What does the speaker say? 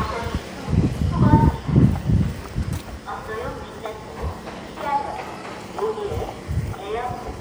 (no speech)